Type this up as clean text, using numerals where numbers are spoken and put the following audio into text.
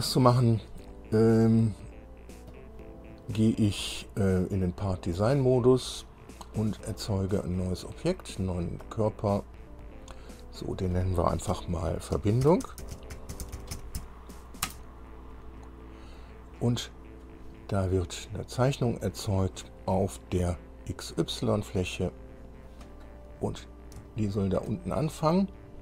zu machen, gehe ich in den Part Design Modus und erzeuge ein neues Objekt, einen neuen Körper. So, den nennen wir einfach mal Verbindung. Und da wird eine Zeichnung erzeugt auf der XY-Fläche und die soll da unten anfangen.